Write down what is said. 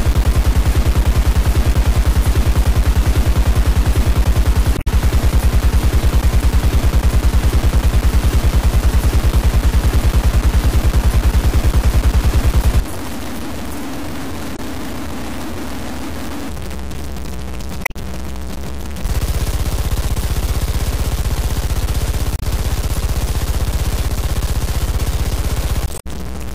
(no speech)